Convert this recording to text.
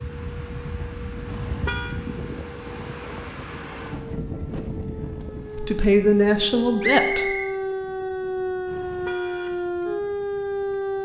To pay the national debt.